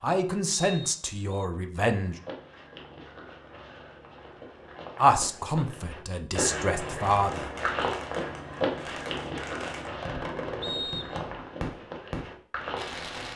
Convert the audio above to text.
I consent to your revenge. Us comfort a distressed father.